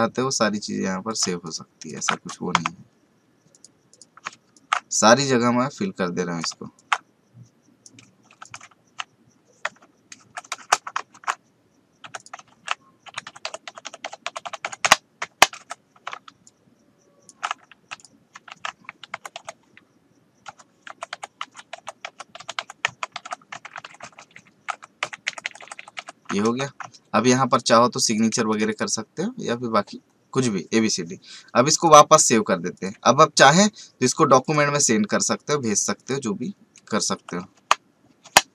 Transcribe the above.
चाहते हो सारी चीजें यहाँ पर सेव हो सकती है, ऐसा कुछ वो नहीं है। सारी जगह मैं फिल कर दे रहा हूँ इसको। ये हो गया। अब यहाँ पर चाहो तो सिग्नेचर वगैरह कर सकते हो या फिर बाकी कुछ भी ABCD। अब इसको वापस सेव कर देते हैं। अब आप चाहें तो इसको डॉक्यूमेंट में सेंड कर सकते हो, भेज सकते हो, जो भी कर सकते हो।